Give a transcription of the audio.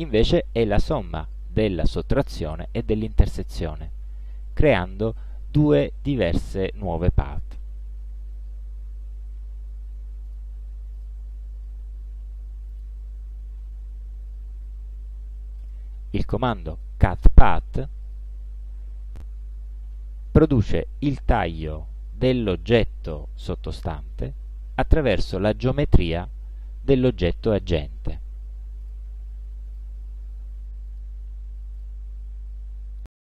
invece è la somma della sottrazione e dell'intersezione, creando due diverse nuove path. Il comando cutPath produce il taglio dell'oggetto sottostante attraverso la geometria dell'oggetto agente.